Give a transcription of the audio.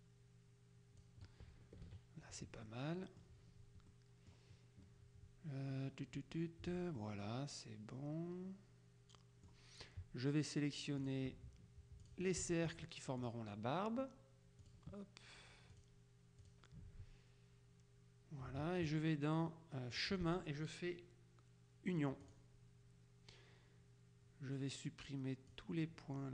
Là c'est pas mal. Voilà, c'est bon. Je vais sélectionner les cercles qui formeront la barbe. Hop. Voilà, et je vais dans chemin et je fais union. Je vais supprimer tous les points